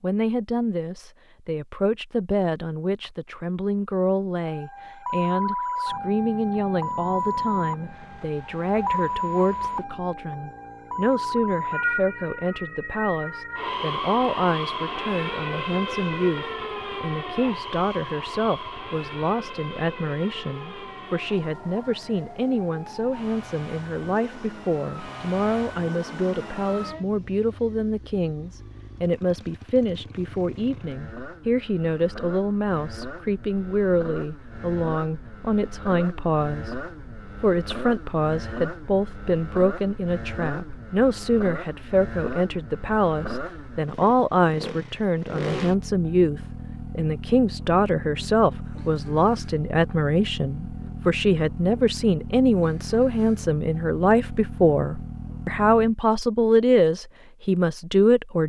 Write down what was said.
When they had done this, they approached the bed on which the trembling girl lay, and, screaming and yelling all the time, they dragged her towards the cauldron. No sooner had Ferko entered the palace than all eyes were turned on the handsome youth, and the king's daughter herself was lost in admiration, for she had never seen anyone so handsome in her life before. "Tomorrow I must build a palace more beautiful than the king's, and it must be finished before evening." Here he noticed a little mouse creeping wearily along on its hind paws, for its front paws had both been broken in a trap. No sooner had Ferko entered the palace than all eyes were turned on the handsome youth, and the king's daughter herself was lost in admiration, for she had never seen anyone so handsome in her life before. How impossible it is, he must do it or